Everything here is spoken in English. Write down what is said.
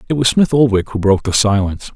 It was Smith Oldwick who broke the silence.